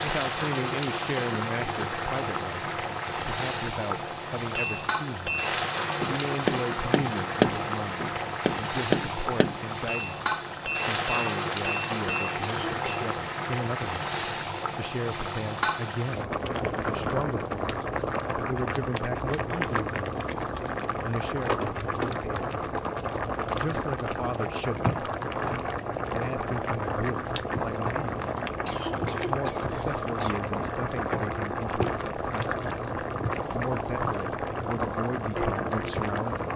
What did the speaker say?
without claiming any share in the master's private life, perhaps without having ever seen him, we may enjoy communion in his mind, and give him support and guidance in following the ideal of mission together. In another way, the sheriff advanced again, a stronger force. We were driven back more easily, and the sheriff despair, just like a father should be, and asking for my will, like a man. The more successful he is in stuffing everything into his self-consciousness, the more desolate will the void become which surrounds him.